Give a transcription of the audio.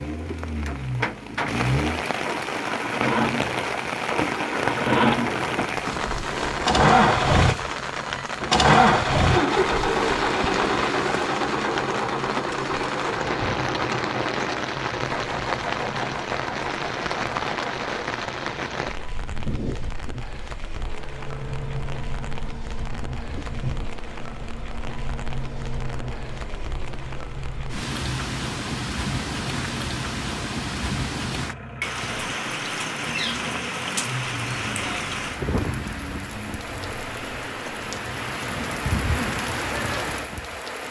(no speech)